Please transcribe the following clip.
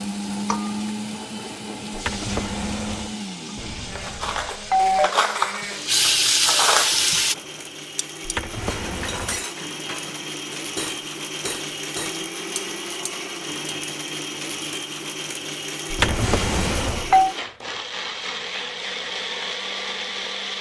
(no speech)